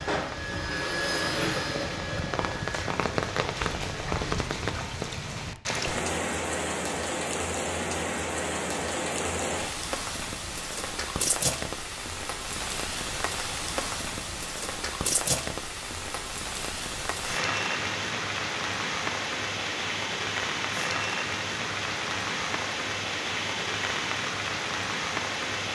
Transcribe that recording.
(no speech)